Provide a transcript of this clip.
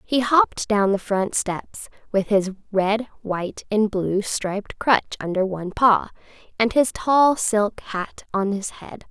He hopped down the front steps with his red, white, and blue striped crutch under one paw, and his tall silk hat on his head.